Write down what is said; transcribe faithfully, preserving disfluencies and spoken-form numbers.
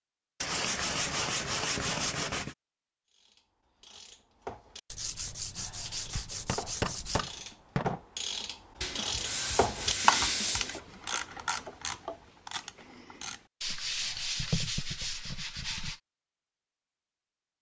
(no speech)